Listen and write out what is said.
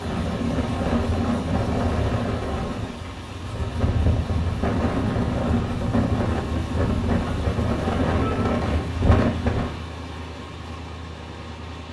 (no speech)